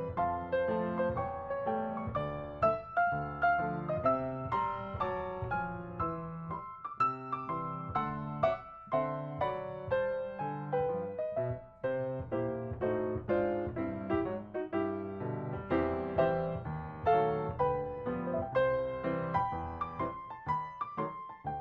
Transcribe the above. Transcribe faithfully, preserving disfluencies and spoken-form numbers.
(no speech)